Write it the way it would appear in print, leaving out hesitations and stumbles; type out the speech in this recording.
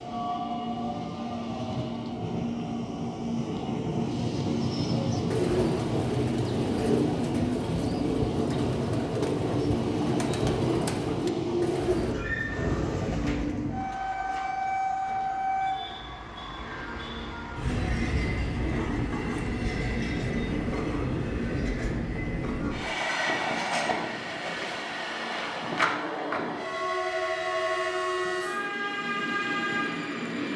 (no speech)